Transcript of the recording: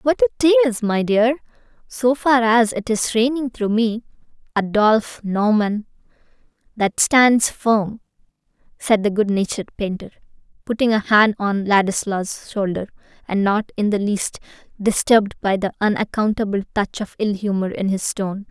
What a tale, my dear. So far as it is reigning through me, Adolphe Norman, that stands firm, said the good-natured painter, putting a hand on Ladislaw's shoulder, and not in the least disturbed by the unaccountable touch of ill-humour in his tone.